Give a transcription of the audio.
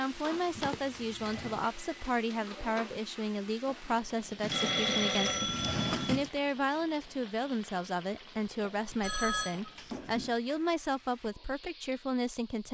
employ myself as usual until the opposite party have the power of issuing a legal process of execution against me. And if they are vile enough to avail themselves of it, and to arrest my person, I shall yield myself up with perfect cheerfulness and content